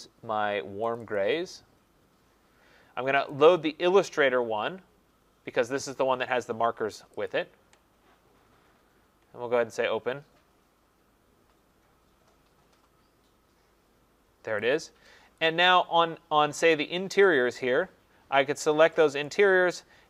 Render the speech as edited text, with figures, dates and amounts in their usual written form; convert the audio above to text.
my warm grays. I'm going to load the Illustrator one because this is the one that has the markers with it. And we'll go ahead and say open. There it is. And now on say the interiors here, I could select those interiors